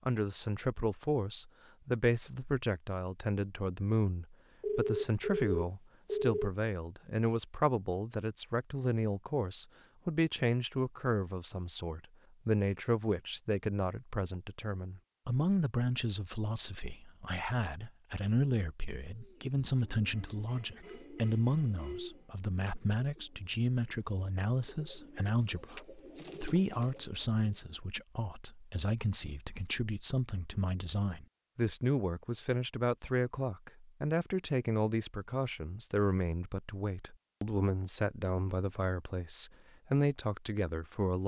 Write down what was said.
Under the centripetal force, the base of the projectile tended toward the moon, but the centrifugal still prevailed, and it was probable that its rectilineal course would be changed to a curve of some sort, the nature of which they could not at present determine. Among the branches of philosophy, I had, at an earlier period, given some attention to logic, and among those of the mathematics to geometrical analysis and algebra, 3 arts or sciences which ought, as I conceived, to contribute something to my design. This new work was finished about 3 o'clock, and after taking all these precautions, there remained but to wait. The old woman sat down by the fireplace, and they talked together for a